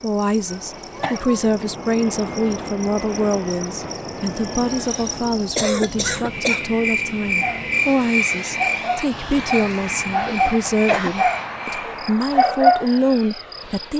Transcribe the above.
O Isis, who preservest grains of wheat from rubber whirlwinds, and the bodies of our fathers from the destructive toil of time, O Isis, take pity on my son and preserve him. It is my fault alone that they